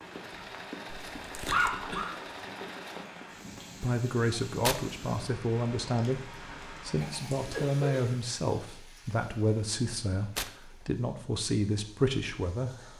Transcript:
By the grace of God, which passeth all understanding, since Bartolomeo himself, that weather soothsayer, did not foresee this British weather,